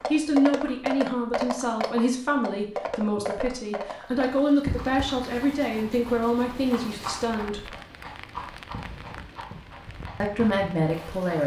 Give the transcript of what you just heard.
He's done nobody any harm but himself and his family, the more's the pity, and I go and look at the bare shelves every day and think where all my things used to stand. Electromagnetic polarity.